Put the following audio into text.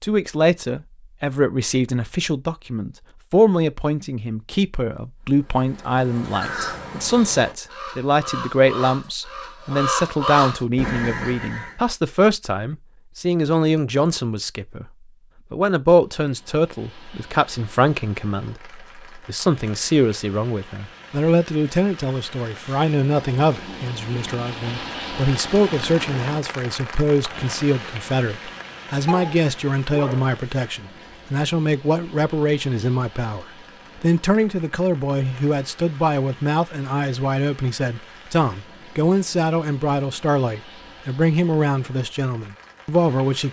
2 weeks later, Everett received an official document formally appointing him keeper of Blue Point Island Light. At sunset, they lighted the great lamps and then settled down to an evening of reading. Passed the first time, seeing as only young Johnson was skipper. But when a boat turns turtle with Captain Frank in command, there's something seriously wrong with her. Better let the lieutenant tell the story, for I know nothing of it, answered Mr. Ogden, when he spoke of searching the house for a supposed concealed Confederate. As my guest, you are entitled to my protection, and I shall make what reparation is in my power. Then turning to the colored boy, who had stood by with mouth and eyes wide open, he said, Tom, go and saddle and bridle Starlight, and bring him around for this gentleman. The revolver which he